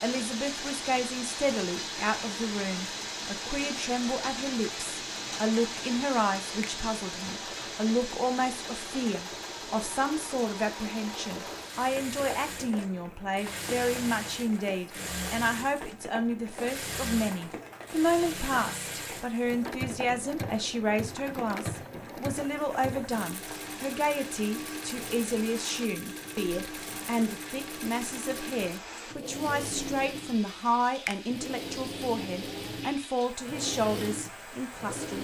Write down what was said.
Elizabeth was gazing steadily out of the room, a queer tremble at her lips, a look in her eyes which puzzled him, a look almost of fear, of some sort of apprehension. "I enjoy acting in your play very much indeed, and I hope it's only the first of many." The moment passed, but her enthusiasm, as she raised her glass, was a little overdone, her gaiety too easily assumed, beard, and the thick masses of hair which rise straight from the high and intellectual forehead and fall to his shoulders in clusters